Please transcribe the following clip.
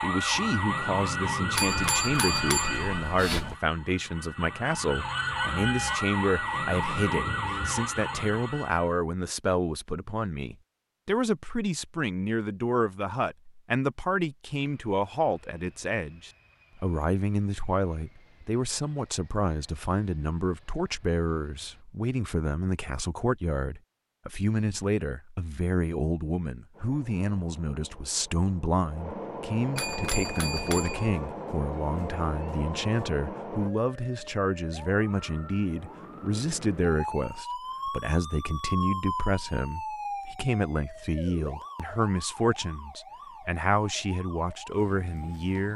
It was she who caused this enchanted chamber to appear in the heart of the foundations of my castle, and in this chamber I have hidden since that terrible hour when the spell was put upon me." There was a pretty spring near the door of the hut, and the party came to a halt at its edge. Arriving in the twilight, they were somewhat surprised to find a number of torchbearers waiting for them in the castle courtyard. A few minutes later, a very old woman, who the animals noticed was stone blind, came to take them before the king. For a long time, the enchanter, who loved his charges very much indeed, resisted their request, but as they continued to press him, he came at length to yield. Her misfortunes, and how she had watched over him year